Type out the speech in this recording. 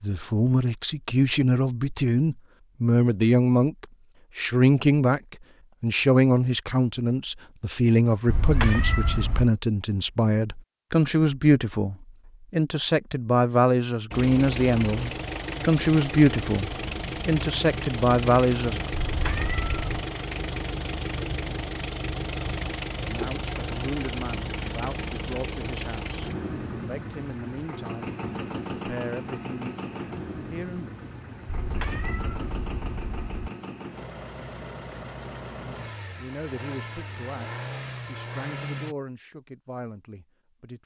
"The former executioner of Bethune," murmured the young monk, shrinking back, and showing on his countenance the feeling of repugnance which his penitent inspired. The country was beautiful, intersected by valleys as green as the emerald. The country was beautiful, intersected by valleys as announced that a wounded man was about to be brought to his house, and begged him in the meantime to prepare everything here and we know that he was quick to act. He sprang to the door and shook it violently, but it